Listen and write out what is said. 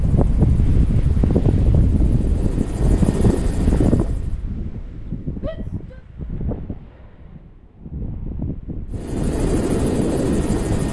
(no speech)